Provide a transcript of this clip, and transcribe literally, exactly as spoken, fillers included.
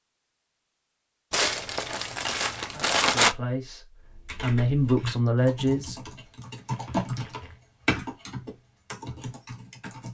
in place, and the hymn books on the ledges.